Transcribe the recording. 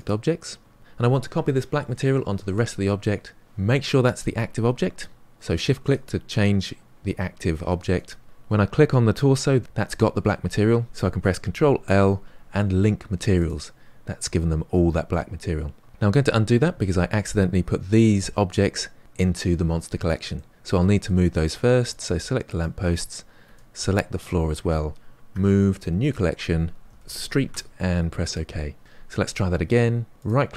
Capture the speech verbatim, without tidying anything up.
objects, and I want to copy this black material onto the rest of the object. Make sure that's the active object, so shift click to change the active object. When I click on the torso, that's got the black material, so I can press control L and link materials. That's given them all that black material. Now I'm going to undo that because I accidentally put these objects into the monster collection. So I'll need to move those first, so select the lampposts, select the floor as well, move to new collection, street, and press OK. So let's try that again. Right